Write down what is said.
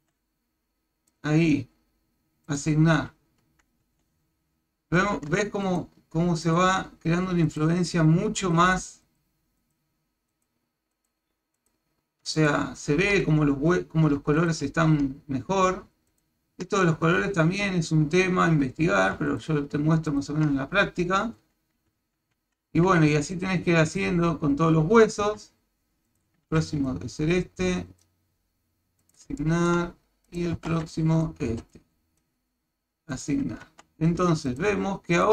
ahí, asignar. ¿Ves cómo se va creando una influencia mucho más? O sea, se ve como los colores están mejor. Esto de los colores también es un tema a investigar, pero yo te muestro más o menos en la práctica. Y bueno, y así tenés que ir haciendo con todos los huesos. El próximo debe ser este. Asignar. Y el próximo este. Asignar. Entonces vemos que ahora